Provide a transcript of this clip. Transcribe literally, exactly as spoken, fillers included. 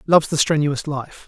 loves the strenuous life.